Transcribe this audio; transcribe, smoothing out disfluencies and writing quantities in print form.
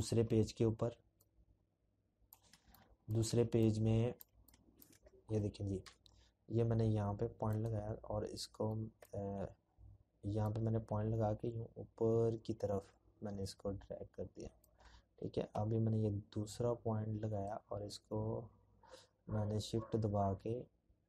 दूसरे पेज के ऊपर, दूसरे पेज में ये देखें जी, ये मैंने यहाँ पे पॉइंट लगाया और इसको यहाँ पे मैंने पॉइंट लगा के यूँ ऊपर की तरफ मैंने इसको ड्रैग कर दिया। ठीक है, अभी मैंने ये दूसरा पॉइंट लगाया और इसको मैंने शिफ्ट दबा के